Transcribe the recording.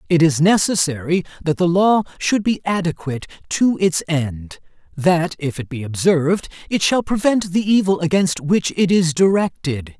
It is necessary that the law should be adequate to its end, that, if it be observed, it shall prevent the evil against which it is directed,